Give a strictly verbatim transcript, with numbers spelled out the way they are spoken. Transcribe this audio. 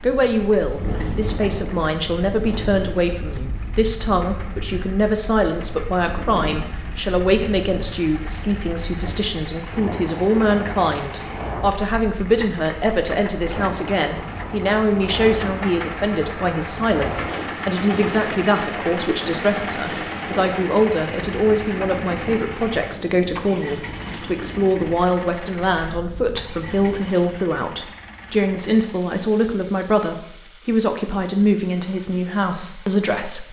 Go where you will, this face of mine shall never be turned away from you. This tongue, which you can never silence but by a crime, shall awaken against you the sleeping superstitions and cruelties of all mankind. After having forbidden her ever to enter this house again, he now only shows how he is offended by his silence, and it is exactly that, of course, which distresses her. As I grew older, it had always been one of my favourite projects to go to Cornwall, to explore the wild western land on foot from hill to hill throughout. During this interval I saw little of my brother. He was occupied in moving into his new house. His address.